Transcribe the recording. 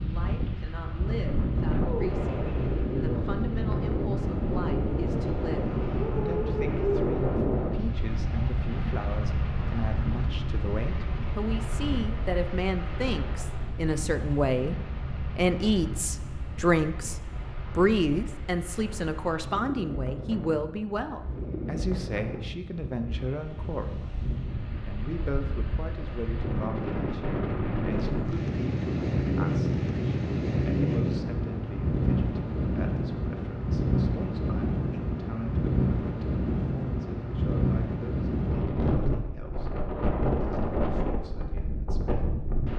Life cannot live without increasing, and the fundamental impulse of life is to live. I don't think 3 or 4 peaches and a few flowers can add much to the weight. But we see that if man thinks in a certain way, and eats, drinks, breathes, and sleeps in a corresponding way, he will be well. As you say, she can avenge her own quarrel. And we both were quite as ready to marvel at you as you could be to us. And he was evidently fidgeting about his preference, as far as I am in talent with performances which are like those of anything else. Of course, I did. It's bad.